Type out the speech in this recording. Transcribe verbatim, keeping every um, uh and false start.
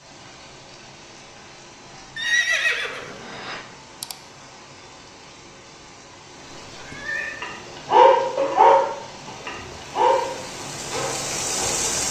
(no speech)